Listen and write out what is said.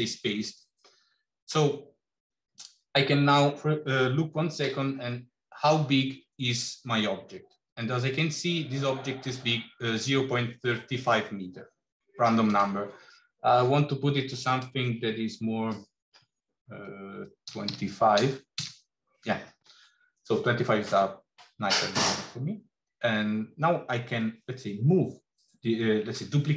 space. So I can now look 1 second and how big is my object. And as I can see, this object is big, 0.35 meter, random number. I want to put it to something that is more 25. Yeah, so 25 is a nicer number for me. And now I can, let's say, move, let's say, duplicate